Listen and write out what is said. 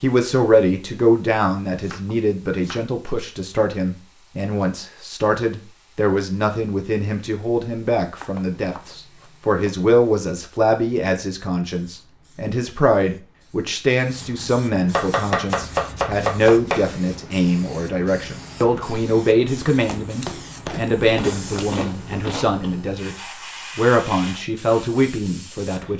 He was so ready to go down that it needed but a gentle push to start him, and once started, there was nothing within him to hold him back from the depths, for his will was as flabby as his conscience, and his pride, which stands to some men for conscience, had no definite aim or direction. The old queen obeyed his commandment and abandoned the woman and her son in the desert, whereupon she fell to weeping for that which